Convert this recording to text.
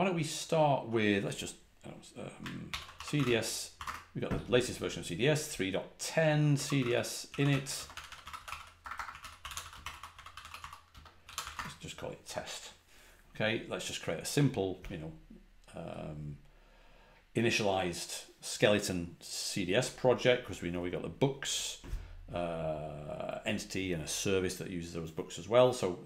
Why don't we start with, let's just, CDS, we've got the latest version of CDS, 3.10, CDS init. Let's just call it test. Okay, let's just create a simple, initialized skeleton CDS project, because we know we got the books entity and a service that uses those books as well. So